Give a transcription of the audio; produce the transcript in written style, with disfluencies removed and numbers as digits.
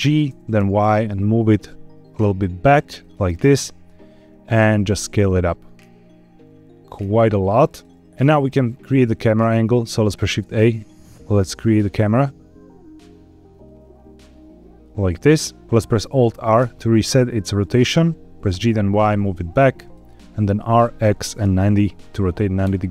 G, then Y, and move it a little bit back like this, and just scale it up quite a lot. And now we can create the camera angle. So let's press Shift A. Let's create the camera like this. Let's press Alt R to reset its rotation. Press G, then Y, move it back, and then R, X, and 90 to rotate 90 degrees.